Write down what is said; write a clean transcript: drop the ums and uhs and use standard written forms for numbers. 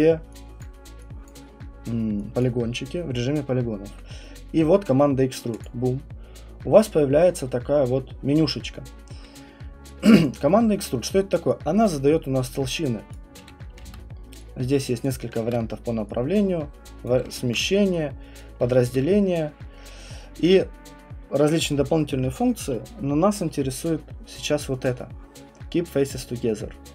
полигончики в режиме полигонов. И вот команда Extrude. Бум. У вас появляется такая вот менюшечка. Команда Extrude. Что это такое? Она задает у нас толщины. Здесь есть несколько вариантов по направлению, смещение, подразделение и различные дополнительные функции. Но нас интересует сейчас вот это. Keep faces together.